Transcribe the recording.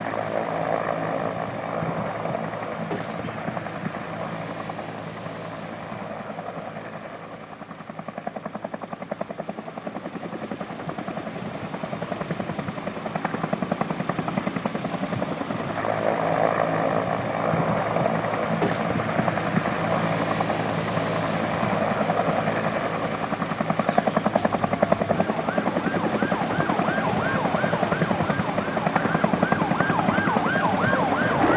(no speech)